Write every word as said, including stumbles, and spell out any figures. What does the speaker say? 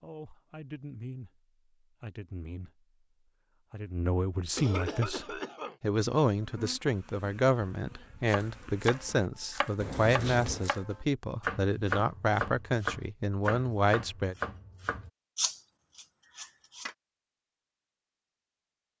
"Oh, I didn't mean I didn't mean I didn't know it would seem like this." It was owing to the strength of our government and the good sense of the quiet masses of the people that it did not wrap our country in one widespread